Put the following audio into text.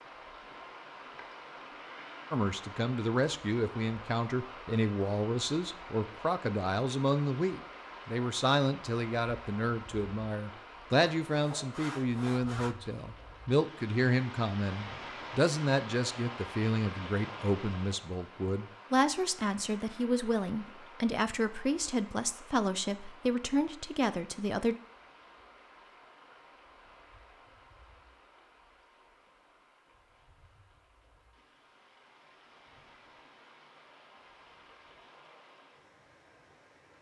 farmers to come to the rescue if we encounter any walruses or crocodiles among the wheat. They were silent till he got up the nerve to admire. Glad you found some people you knew in the hotel. Milt could hear him commenting. Doesn't that just get the feeling of the great open Miss Boltwood? Lazarus answered that he was willing, and after a priest had blessed the fellowship, they returned together to the other